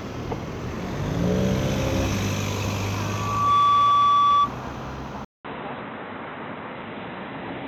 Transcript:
(no speech)